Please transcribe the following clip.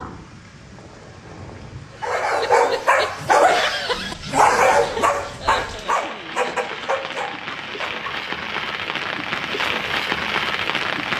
(no speech)